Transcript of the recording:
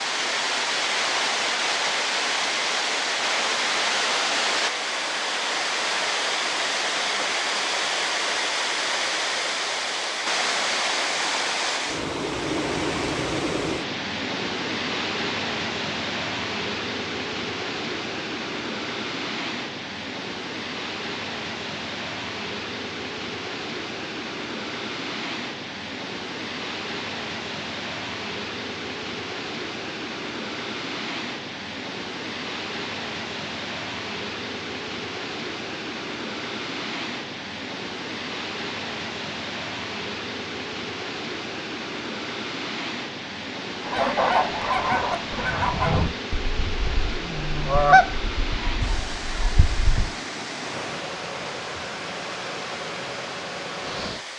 (no speech)